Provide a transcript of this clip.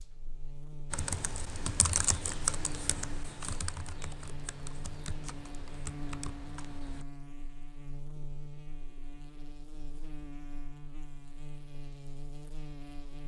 (no speech)